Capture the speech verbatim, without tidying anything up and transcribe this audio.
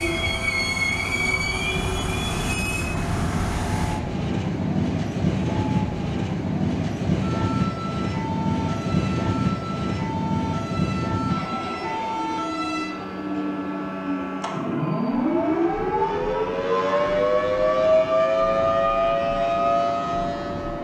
(no speech)